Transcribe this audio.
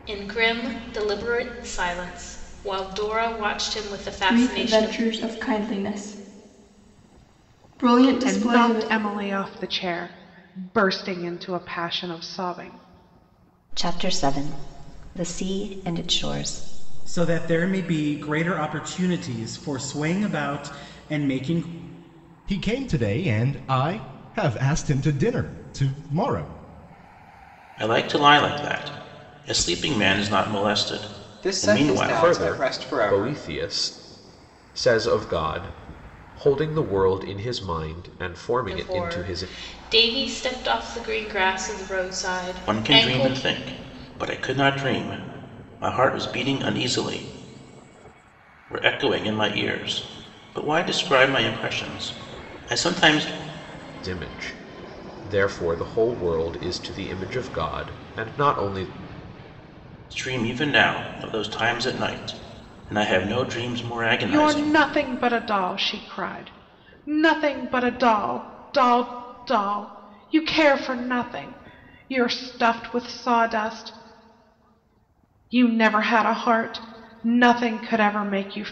In grim, deliberate silence, while Dora watched him with the fascination. Brief adventures of kindliness. Brilliant display. And knocked Emily off the chair, bursting into a passion of sobbing. Chapter 7. The Sea and its Shores. So that there may be greater opportunities for swaying about and making... He came today, and I have asked him to dinner tomorrow. I like to lie like that. A sleeping man is not molested. This sentence further, rest forever. Boethius says of God, holding the world in his mind and forming it into his... Davy stepped off the green grass of the roadside. One can dream and think, but I could not dream. My heart was beating uneasily, were echoing in my ears. But why describe my impressions? I sometimes... Image. Therefore the whole world is to the image of God, and not only... Dream even now of those times at night, and I have no dreams more agonizing. You're nothing but a doll, she cried. Nothing but a doll, doll, doll. You care for nothing. You're stuffed with sawdust. You never had a heart. Nothing could ever make you